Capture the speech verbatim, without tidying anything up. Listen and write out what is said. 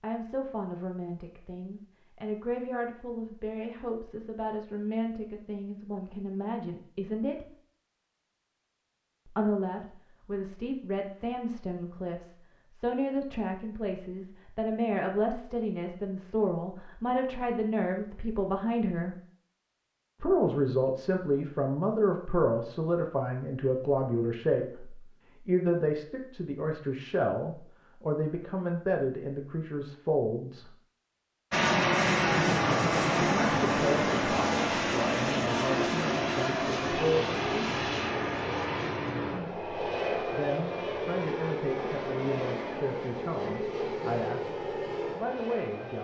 I am so fond of romantic things, and a graveyard full of buried hopes is about as romantic a thing as one can imagine, isn't it? On the left were the steep red sandstone cliffs, so near the track in places that a mare of less steadiness than the sorrel might have tried the nerve of the people behind her. Pearls result simply from mother-of-pearl solidifying into a globular shape. Either they stick to the oyster's shell, or they become embedded in the creature's folds. Then, trying to imitate Captain Nemo's carefree tone, I asked, "By the way, John,